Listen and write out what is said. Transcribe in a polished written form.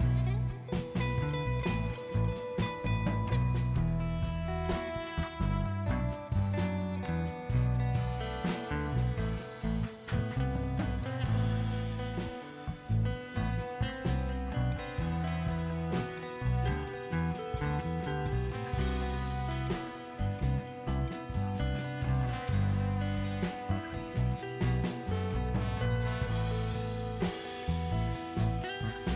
(no speech)